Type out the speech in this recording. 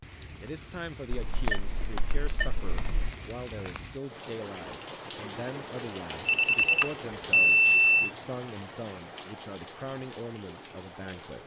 It is time for the Achaeans to prepare supper while there is still daylight, and then otherwise to disport themselves with song and dance, which are the crowning ornaments of a banquet.